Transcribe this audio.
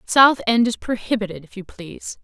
South End is prohibited, if you please.